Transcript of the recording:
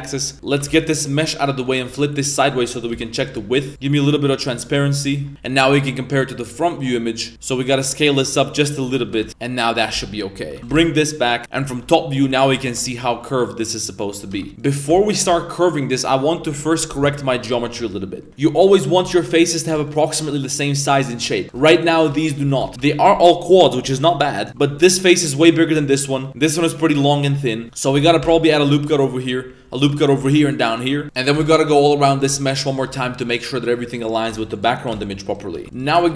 axis. Let's get this mesh out of the way and flip this sideways so that we can check the width. Give me a little bit of transparency. And now we can compare it to the front view image. So we got to scale this up just a little bit. And now that should be okay. Bring this back. And from top view, now we can see how curved this is supposed to be. Before we start curving this, I want to first correct my geometry a little bit. You always want your faces to have approximately the same size and shape. Right now, these do not. They are all quads, which is not bad. But this face is way bigger than this one. This one is pretty long and thin. So we got to probably add a loop cut over here. A loop cut over here and down here. And then we gotta go all around this mesh one more time to make sure that everything aligns with the background image properly. Now we